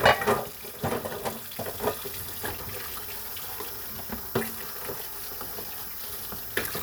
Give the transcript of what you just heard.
(no speech)